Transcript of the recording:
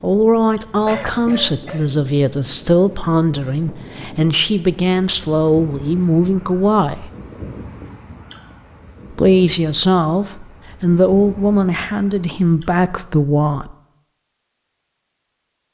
"Alright, I'll come," said Lizaveta, still pondering, and she began slowly moving away. "Please yourself," and the old woman handed him back the wine.